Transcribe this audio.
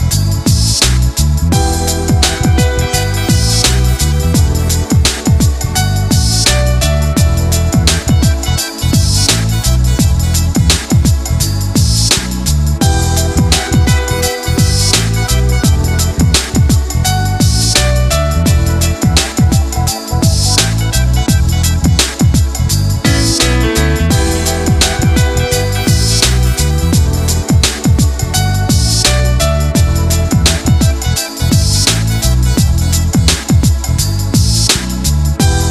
(no speech)